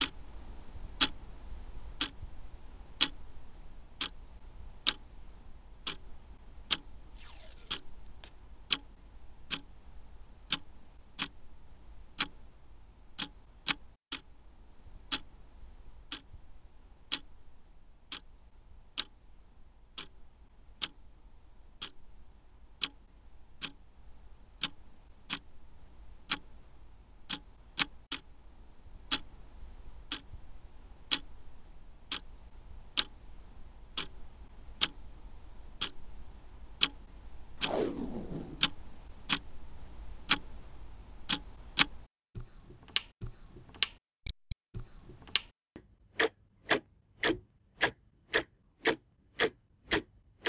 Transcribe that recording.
(no speech)